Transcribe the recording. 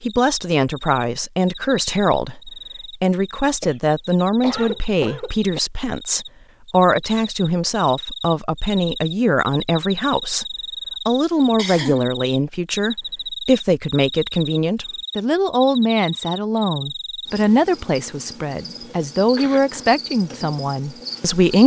He blessed the enterprise and cursed Harold, and requested that the Normans would pay Peter's pence, or a tax to himself of a penny a year on every house, a little more regularly in future, if they could make it convenient. The little old man sat alone, but another place was spread, as though he were expecting someone. As we